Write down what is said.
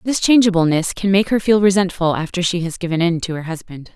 This changeableness can make her feel resentful after she has given in to her husband.